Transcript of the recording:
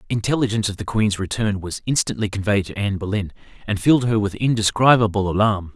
Intelligence of the Queen's return was instantly conveyed to Anne Boleyn and filled her with indescribable alarm.